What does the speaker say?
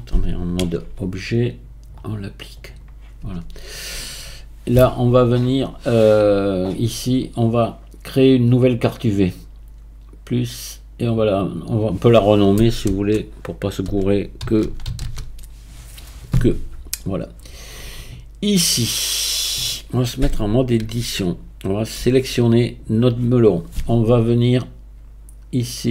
Attendez, en mode objet, on l'applique. Voilà. Là, on va venir ici, on va créer une nouvelle carte UV. Plus, et on peut la renommer si vous voulez, pour pas se gourer que voilà. Ici, on va se mettre en mode édition. On va sélectionner notre melon. On va venir ici.